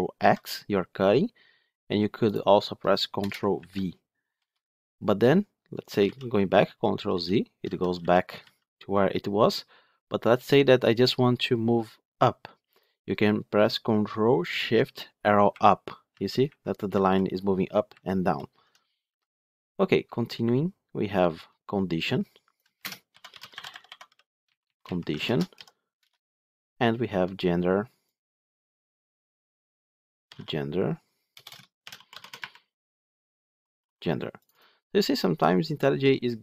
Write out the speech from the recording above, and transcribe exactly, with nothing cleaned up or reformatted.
X, you're cutting, and you could also press Control V. But then, let's say going back, Control Z, it goes back to where it was. But let's say that I just want to move up. You can press Control Shift arrow up. You see that the line is moving up and down. Okay, continuing, we have condition, condition, and we have gender, gender, gender. You see, sometimes IntelliJ is